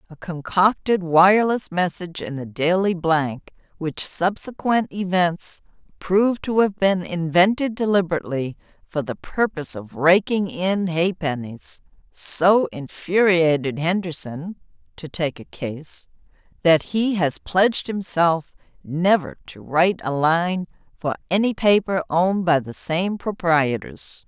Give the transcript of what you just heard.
a concocted wireless message in the Daily Blank, which subsequent events proved to have been invented deliberately for the purpose of raking in halfpennies, so infuriated Henderson, to take a case, that he has pledged himself never to write a line for any paper owned by the same proprietors.